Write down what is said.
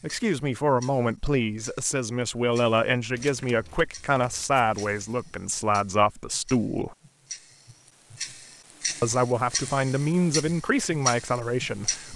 "Excuse me for a moment, please," says Miss Willella, and she gives me a quick kind of sideways look and slides off the stool. As I will have to find a means of increasing my acceleration.